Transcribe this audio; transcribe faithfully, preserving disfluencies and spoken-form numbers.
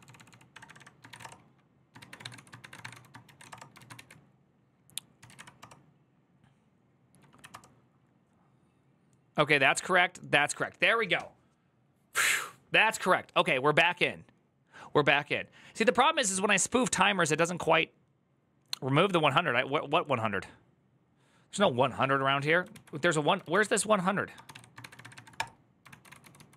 Okay, that's correct. That's correct. There we go. Whew, that's correct. Okay, we're back in. We're back in. See, the problem is, is when I spoof timers, it doesn't quite remove the one hundred. I, what, what one hundred? There's no one hundred around here. There's a one. Where's this one hundred?